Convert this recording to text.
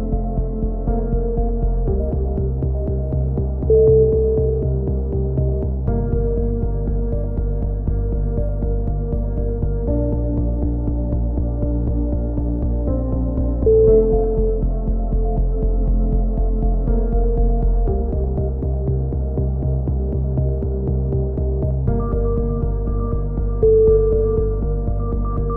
(no speech)